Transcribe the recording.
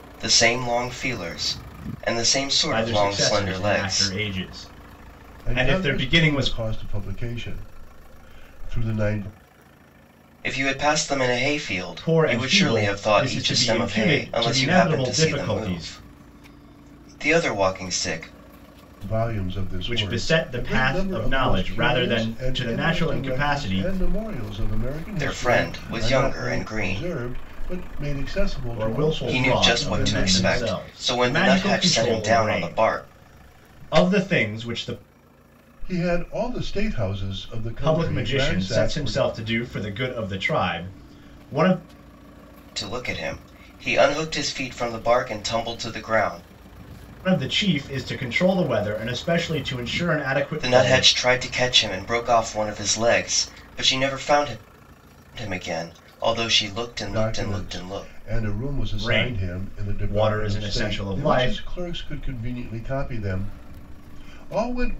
the same long feelers, and the same sort of long, slender legs. Ages. And if their beginning was caused to publication through the 90s. If you had passed them in a hayfield, you would surely have thought each a stem of hay, unless you happened to see them move. The other walking stick, volumes of this which beset the path of knowledge rather than to the natural incapacity, their friend was younger and green. He knew just what to expect, so when the nuthatch set him down on the bark, of the things which the he had all the state houses of the public magician sets himself to do for the good of the tribe. To look at him, he unhooked his feet from the bark and tumbled to the ground. One of the chief is to control the weather and especially to ensure an adequate... The nuthatch tried to catch him and broke off one of his legs, but she never found him again, although she looked and looked and looked and looked. And a room was assigned him in the Department of State. Water is an essential of life. Clerks could conveniently copy them. All went